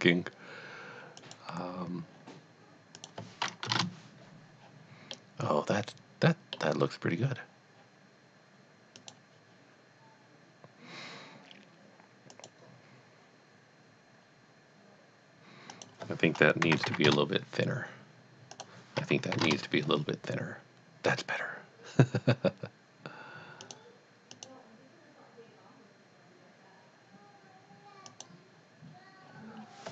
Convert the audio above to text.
working. Oh, that looks pretty good. I think that needs to be a little bit thinner. That's better.